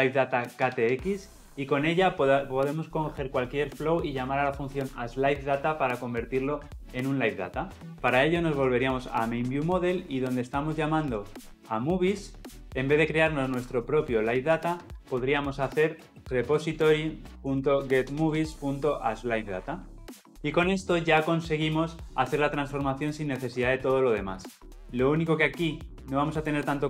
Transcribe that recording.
SliceData KTX y con ella podemos coger cualquier flow y llamar a la función SliceData para convertirlo en un LiveData. Para ello nos volveríamos a MainViewModel y donde estamos llamando a Movies, en vez de crearnos nuestro propio LiveData, podríamos hacer repository.getMovies.SliceData. Y con esto ya conseguimos hacer la transformación sin necesidad de todo lo demás. Lo único que aquí no vamos a tener tanto